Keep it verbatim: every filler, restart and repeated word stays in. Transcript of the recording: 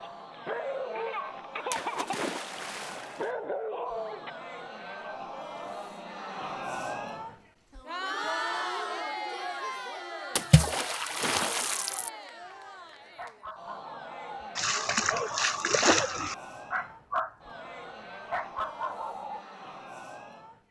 (no speech)